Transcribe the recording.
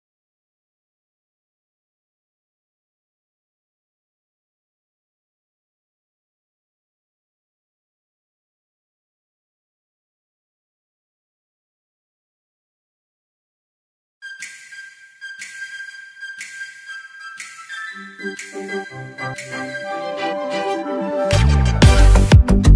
(no speech)